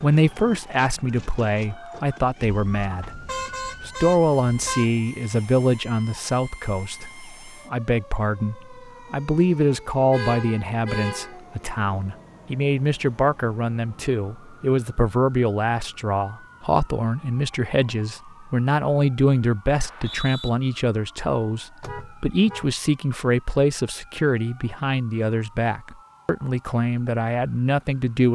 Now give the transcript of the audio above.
When they first asked me to play, I thought they were mad. Storwell-on-Sea is a village on the south coast. I beg pardon. I believe it is called by the inhabitants a town. He made Mr. Barker run them too. It was the proverbial last straw. Hawthorne and Mr. Hedges were not only doing their best to trample on each other's toes, but each was seeking for a place of security behind the other's back. I certainly claimed that I had nothing to do with